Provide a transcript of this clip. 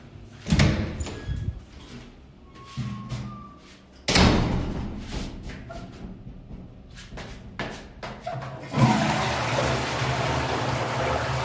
(no speech)